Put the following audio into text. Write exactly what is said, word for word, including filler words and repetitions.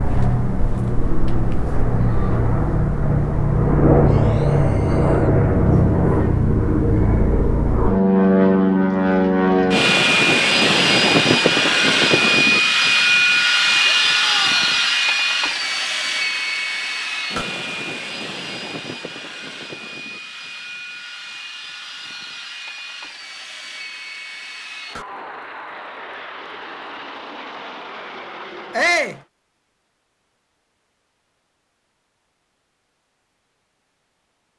Hey!